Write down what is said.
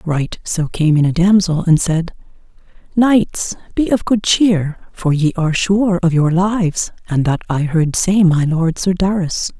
Right so came in a damsel, and said, Knights, be of good cheer, for ye are sure of your lives, and that I heard say my lord Sir Darras.